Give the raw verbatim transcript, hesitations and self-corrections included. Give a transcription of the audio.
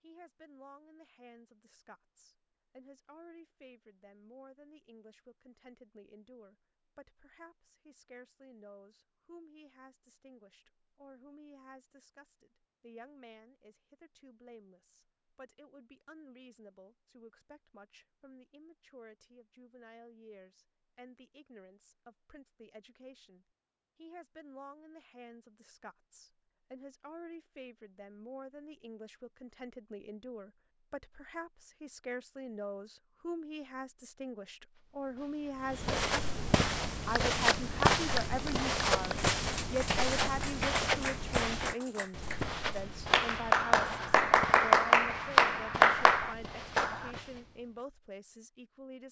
He has been long in the hands of the Scots, and has already favoured them more than the English will contentedly endure; but perhaps he scarcely knows whom he has distinguished, or whom he has disgusted. The young man is hitherto blameless, but it would be unreasonable to expect much from the immaturity of juvenile years, and the ignorance of princely education. He has been long in the hands of the Scots, and has already favoured them more than the English will contentedly endure; but perhaps he scarcely knows whom he has distinguished, or whom he has disgusted. I would have you happy wherever you are, yet I would have you wish to return to England, thence from thy palaces, where I am afraid that you should find extrication in both places equally